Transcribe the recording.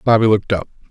Bobby looked up.